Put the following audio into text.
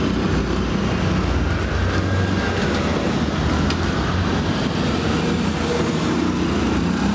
(no speech)